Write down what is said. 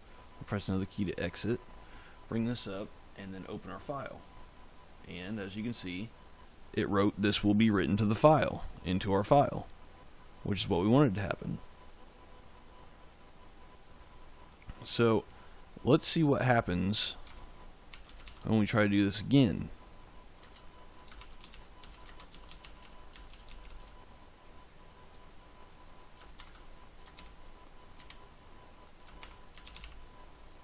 We'll press another key to exit, bring this up, and then open our file. And as you can see, it wrote this will be written to the file, into our file, which is what we wanted to happen. So let's see what happens when we try to do this again.